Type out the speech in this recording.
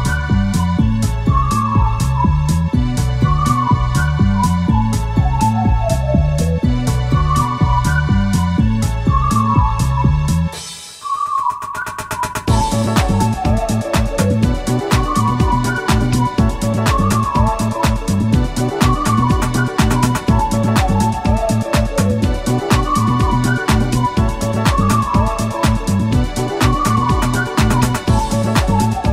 (no speech)